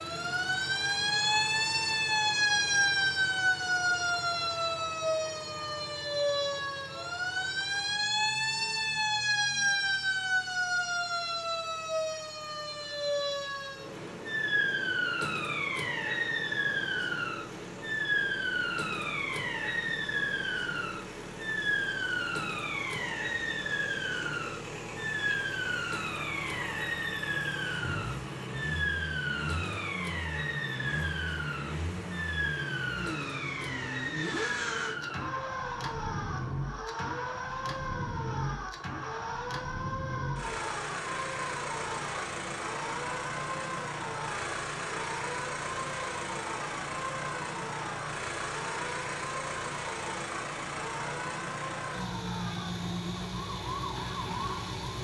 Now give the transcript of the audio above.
(no speech)